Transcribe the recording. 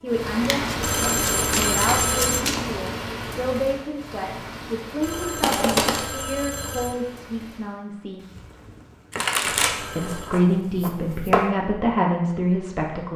He would undress himself, and without waiting to cool, still bathed in sweat, would fling himself into the clear, cold, sweet-smelling sea. Breathing deep and peering up at the heavens through his spectacles.